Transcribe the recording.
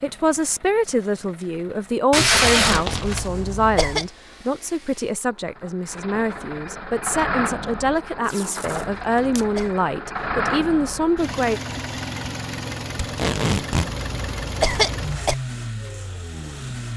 It was a spirited little view of the old stone house on Saunders Island, not so pretty a subject as Mrs. Merrithew's, but set in such a delicate atmosphere of early morning light that even the sombre grey